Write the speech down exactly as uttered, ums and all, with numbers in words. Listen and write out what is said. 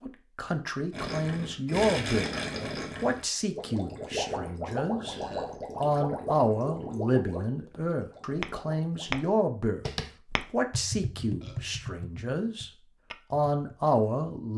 What country claims your bid? What seek you, strangers, on our Libyan earth? Country claims your birth. What seek you, strangers, on our